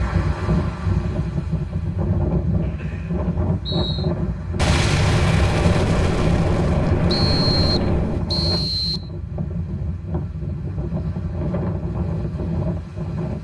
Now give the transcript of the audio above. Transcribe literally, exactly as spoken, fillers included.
(no speech)